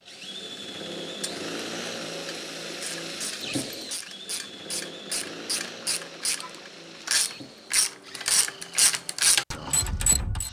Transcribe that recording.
(no speech)